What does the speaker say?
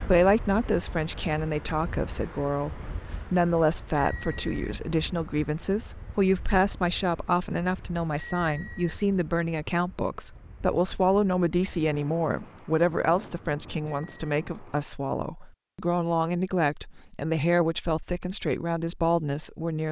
They like not those French cannon they talk of, said Goro, nonetheless fat for 2 years. Additional grievances? Well, you've passed my shop often enough to know my sign. You've seen the burning account books. But we'll swallow no Medici any more, whatever else the French king wants to make us swallow. Grown long in neglect, and the hair which fell thick and straight round his baldness were near